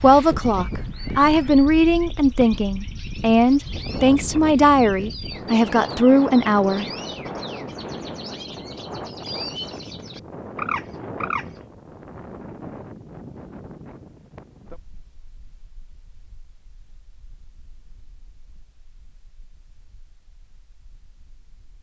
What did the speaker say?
12 o'clock. I have been reading and thinking, and, thanks to my diary, I have got through an hour.